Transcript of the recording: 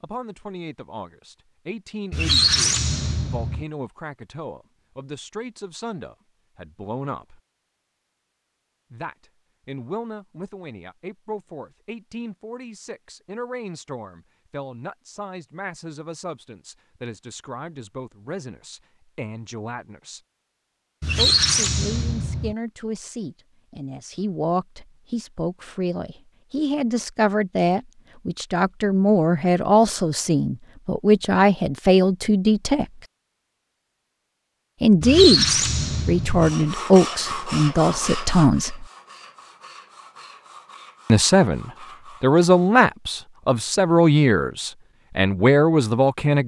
Upon the 28th of August, 1882, the volcano of Krakatoa of the Straits of Sunda had blown up. That, in Vilna, Lithuania, April 4th, 1846, in a rainstorm, fell nut-sized masses of a substance that is described as both resinous and gelatinous. Oates was leading Skinner to a seat, and as he walked, he spoke freely. He had discovered that, which Dr. Moore had also seen, but which I had failed to detect. Indeed, retorted Oakes in dulcet tones. In the 7, there was a lapse of several years. And where was the volcanic